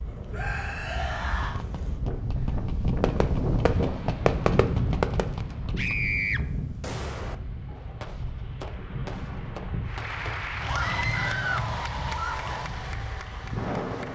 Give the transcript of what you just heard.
(no speech)